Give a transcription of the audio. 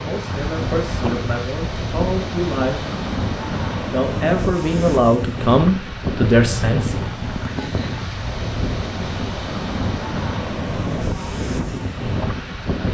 Most women pursue male quality life without ever being allowed to come to their senses.